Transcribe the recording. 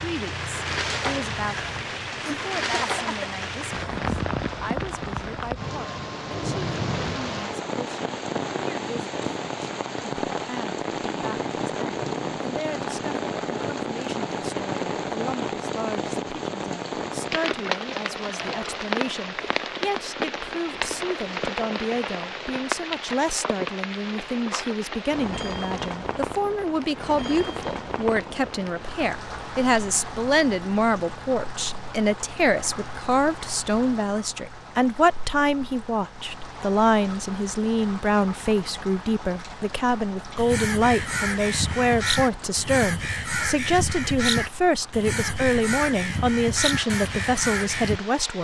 3 weeks. It was about before that Sunday night discourse. I was visited by Cora, the chief of the Commonwealth's Bishop. We are visitors, and there discovered a confirmation of the story. The lump was large as a pigeon's egg. Startling as was the explanation, yet it proved soothing to Don Diego, being so much less startling than the things he was beginning to imagine. The former would be called beautiful, were it kept in repair. It has a splendid marble porch and a terrace with carved stone balustrade. And what time he watched! The lines in his lean brown face grew deeper. The cabin with golden light from those square ports astern suggested to him at first that it was early morning, on the assumption that the vessel was headed westward.